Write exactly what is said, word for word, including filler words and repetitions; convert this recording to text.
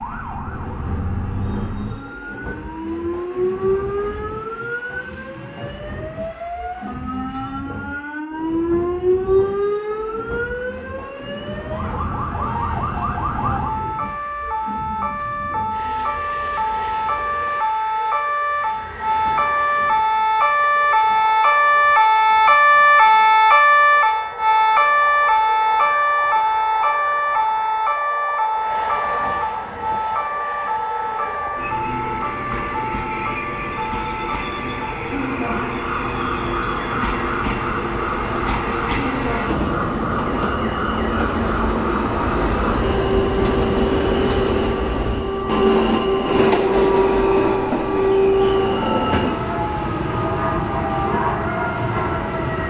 (no speech)